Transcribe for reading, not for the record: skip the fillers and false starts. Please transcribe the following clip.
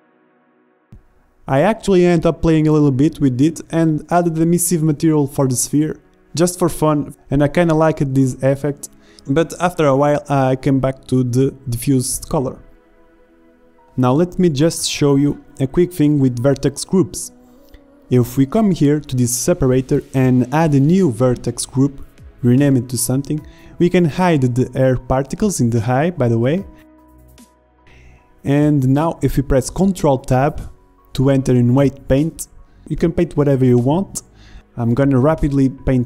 I actually ended up playing a little bit with it and added emissive material for the sphere, just for fun, and I kinda liked this effect, but after a while I came back to the diffused color. Now let me just show you a quick thing with vertex groups. If we come here to this separator and add a new vertex group, rename it to something, we can hide the air particles in the eye, by the way. And now if we press Ctrl Tab to enter in Weight Paint, you can paint whatever you want. I'm gonna rapidly paint